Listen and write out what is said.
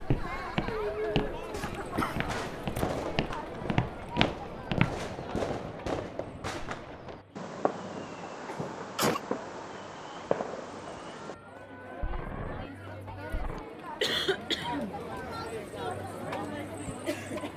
(no speech)